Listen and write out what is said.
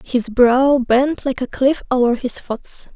His brow bent like a cliff over his thoughts.